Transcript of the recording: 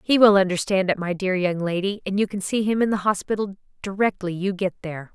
He will understand it, my dear young lady, and you can see him in the hospital directly you get there.